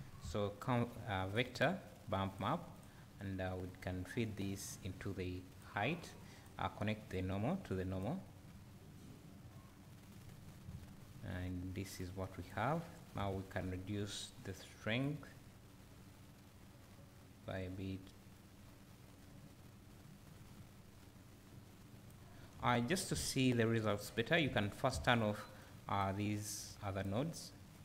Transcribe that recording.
So vector bump map, and we can feed this into the height, connect the normal to the normal, and this is what we have. Now we can reduce the strength by a bit. Just to see the results better, you can first turn off these other nodes.